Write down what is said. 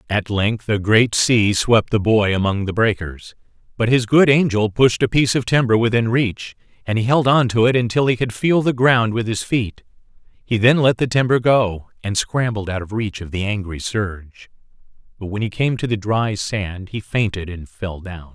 At length a great sea swept the boy among the breakers, but his good angel pushed a piece of timber within reach, and he held on to it until he could feel the ground with his feet. He then let the timber go and scrambled out of reach of the angry surge. But when he came to the dry sand, he fainted and fell down.